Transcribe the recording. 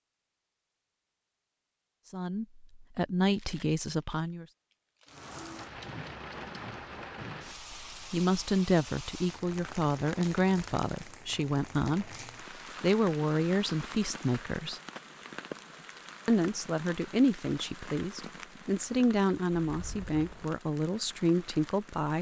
Sun, at night he gazes upon your. You must endeavor to equal your father and grandfather, she went on. They were warriors and feast makers. Descendants let her do anything she pleased, and sitting down on a mossy bank where a little stream tinkled by,